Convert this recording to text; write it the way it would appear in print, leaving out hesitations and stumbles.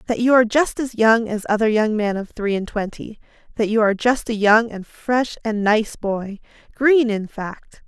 that you are just as young as other young men of 23, that you are just a young and fresh and nice boy, green in fact,